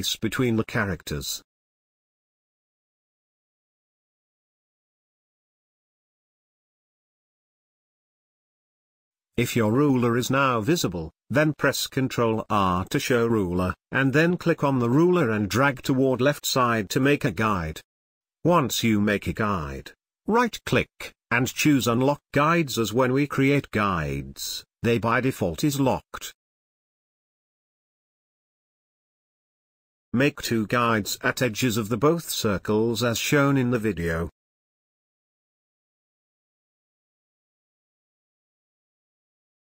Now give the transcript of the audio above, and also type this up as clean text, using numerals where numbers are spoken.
between the characters. If your ruler is now visible, then press Ctrl R to show ruler, and then click on the ruler and drag toward left side to make a guide. Once you make a guide, right-click, and choose Unlock Guides, as when we create guides, they by default is locked. Make 2 guides at edges of the both circles as shown in the video.